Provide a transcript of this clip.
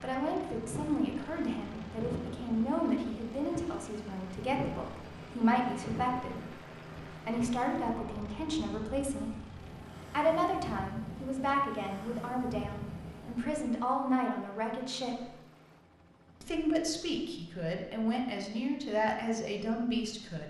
But I like that it suddenly occurred to him that if it became known that he had been into Elsie's room to get the book, he might be suspected. And he started up with the intention of replacing it. At another time, he was back again with Armadale, imprisoned all night on the wrecked ship. Thing but speak he could, and went as near to that as a dumb beast could.